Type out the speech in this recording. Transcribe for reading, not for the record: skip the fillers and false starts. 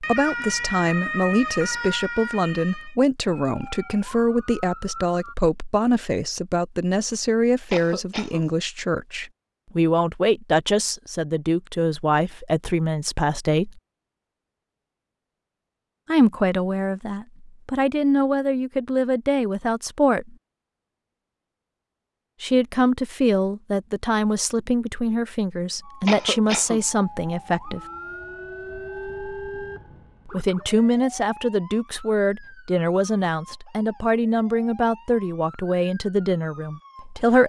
About this time, Mellitus, Bishop of London, went to Rome to confer with the Apostolic Pope Boniface about the necessary affairs of the English Church. "We won't wait, Duchess," said the Duke to his wife at 8:03. "I am quite aware of that, but I didn't know whether you could live a day without sport." She had come to feel that the time was slipping between her fingers and that she must say something effective. Within 2 minutes after the Duke's word, dinner was announced, and a party numbering about 30 walked away into the dinner room. Till her